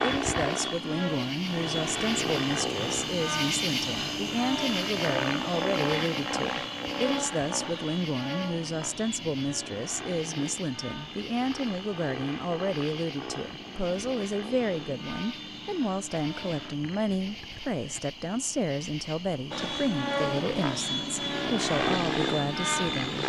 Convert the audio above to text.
Thus, with Ringworm, whose ostensible mistress is Miss Linton, the aunt in Little Darling already alluded to. It is thus with Ringworm, whose ostensible mistress is Miss Linton, the aunt and legal guardian already alluded to. The proposal is a very good one, and whilst I am collecting money, pray step downstairs and tell Betty to bring up the little innocents. We shall all be glad to see them.